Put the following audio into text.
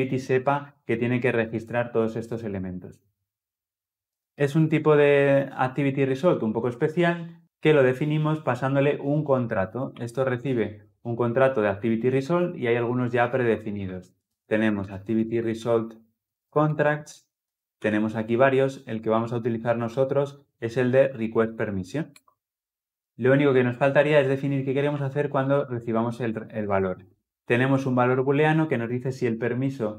sepa que tiene que registrar todos estos elementos. Es un tipo de Activity Result un poco especial que lo definimos pasándole un contrato. Esto recibe un contrato de Activity Result y hay algunos ya predefinidos. Tenemos Activity Result Contracts, tenemos aquí varios. El que vamos a utilizar nosotros es el de Request Permission. Lo único que nos faltaría es definir qué queremos hacer cuando recibamos el valor. Tenemos un valor booleano que nos dice si el permiso